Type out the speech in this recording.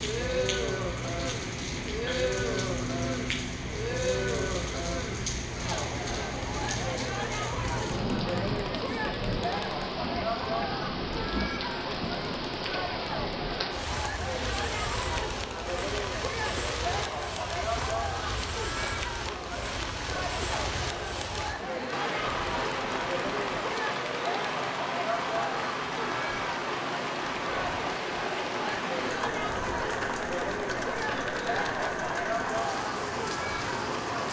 (no speech)